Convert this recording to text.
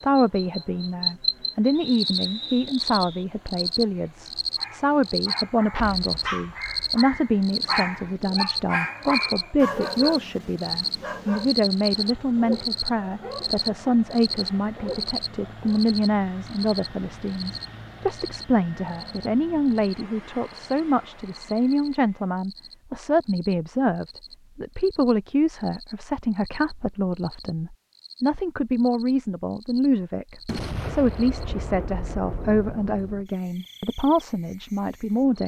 Sowerby had been there, and in the evening he and Sowerby had played billiards. Sowerby had won £1 or 2, and that had been the extent of the damage done. God forbid that yours should be there, and the widow made a little mental prayer that her son's acres might be protected from the millionaires and other Philistines. Just explain to her that any young lady who talks so much to the same young gentleman will certainly be observed, that people will accuse her of setting her cap at Lord Lufton. Nothing could be more reasonable than Ludovic. So at least she said to herself over and over again. The parsonage might be more